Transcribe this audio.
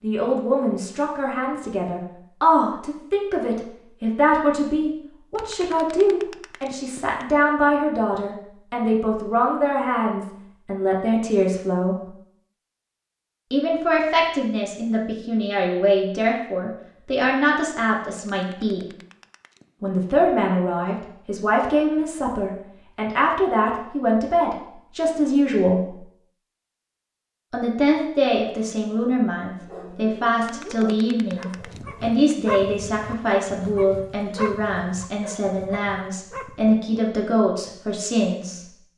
The old woman struck her hands together. "Ah, to think of it! If that were to be, what should I do?" And she sat down by her daughter, and they both wrung their hands and let their tears flow. Even for effectiveness in the pecuniary way, therefore, they are not as apt as might be. When the third man arrived, his wife gave him his supper, and after that he went to bed, just as usual. On the 10th day of the same lunar month, they fast till the evening, and this day they sacrifice a bull and 2 rams and 7 lambs and a kid of the goats for sins.